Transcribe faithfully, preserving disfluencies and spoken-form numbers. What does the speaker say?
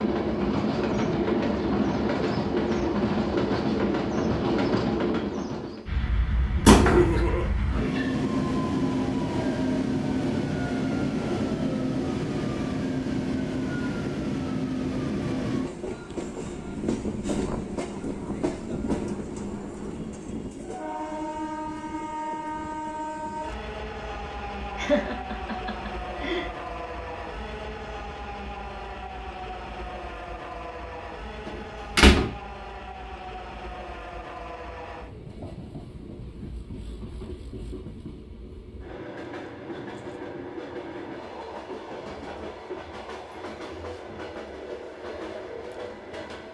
(no speech)